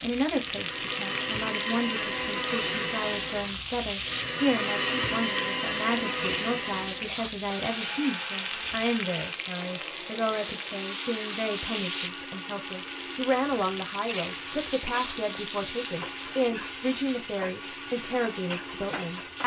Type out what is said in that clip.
In another place, perchance, I might have wondered to see fruits and flowers growing together. Here my feet wondered with that majesty of no flowers or such as I had ever seen before. "I am very sorry," was all I could say, feeling very penitent and helpless. He ran along the highway, took the path he had before taken, and, reaching the ferry, interrogated the boatman.